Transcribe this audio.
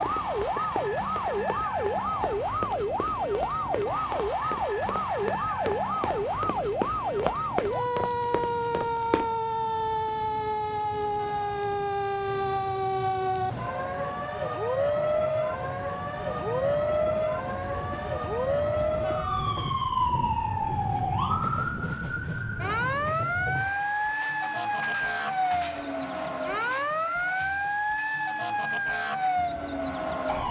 (no speech)